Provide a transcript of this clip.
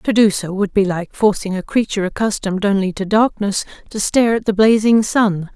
To do so would be like forcing a creature accustomed only to darkness to stare at the blazing sun.